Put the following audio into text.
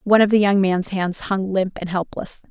One of the young man's hands hung limp and helpless.